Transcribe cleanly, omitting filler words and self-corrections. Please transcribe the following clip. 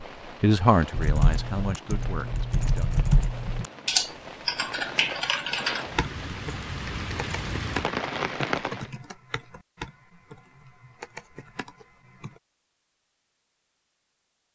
It is hard to realize how much good work is being done.